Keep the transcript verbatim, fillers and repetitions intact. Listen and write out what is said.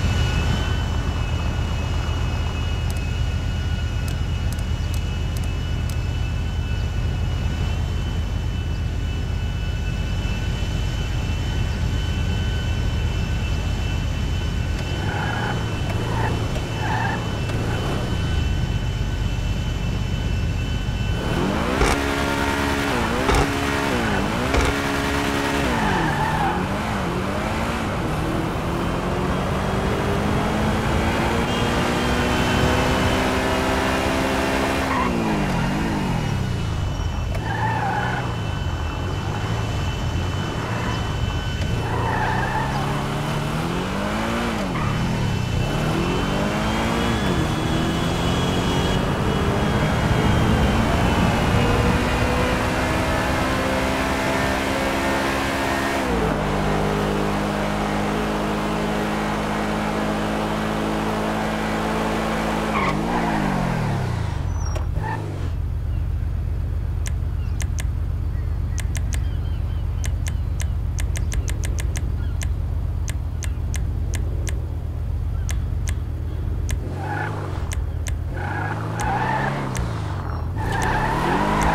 (no speech)